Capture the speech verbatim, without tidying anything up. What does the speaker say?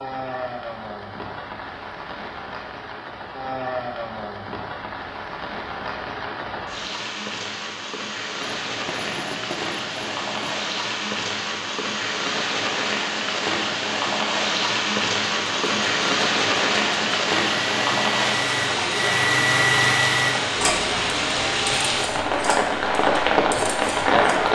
(no speech)